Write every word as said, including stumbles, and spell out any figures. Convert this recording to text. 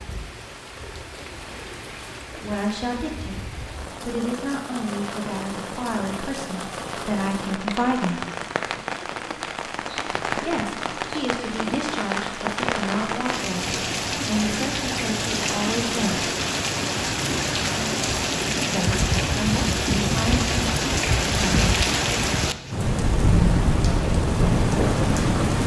Where I shall dictate, but it is not only for that inquiring person that I can confide in. Yes, he is to be discharged, but he cannot walk well, and the circumstance is always done.